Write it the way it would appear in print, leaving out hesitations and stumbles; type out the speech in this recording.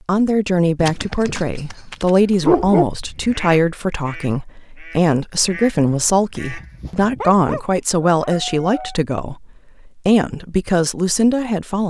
On their journey back to Portray, the ladies were almost too tired for talking, and Sir Griffin was sulky, not gone quite so well as she liked to go, and because Lucinda had fallen